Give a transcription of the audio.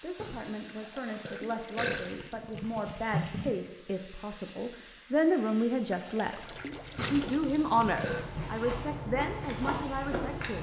This apartment was furnished with less luxury, but with more bad taste, if possible, than the room we had just left. To do him honor, I respect them as much as I respect him.